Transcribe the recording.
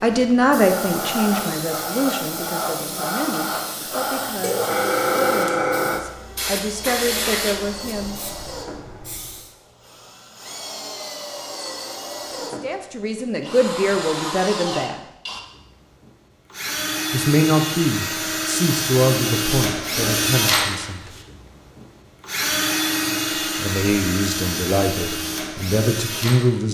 I did not, I think, change my resolution because there were so many, but because I discovered that there were hymns. It stands to reason that good beer will be better than bad. This may not be. Cease to argue the point that I cannot consent. And they, used and delighted, endeavored to kindle the